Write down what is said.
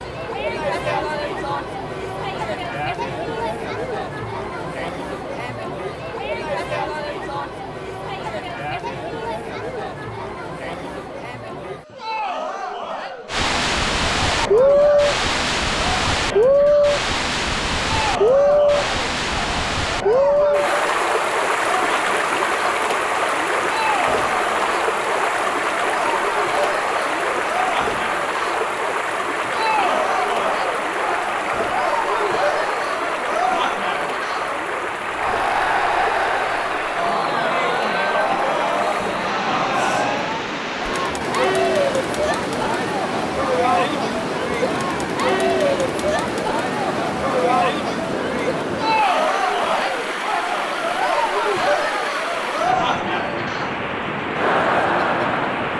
(no speech)